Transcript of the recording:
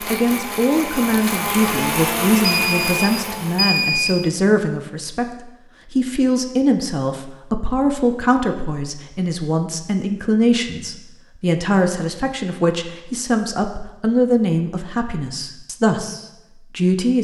against all commands of duty which reason will present to man as so deserving of respect, he feels in himself a powerful counterpoise in his wants and inclinations, the entire satisfaction of which he sums up under the name of happiness. Thus, duty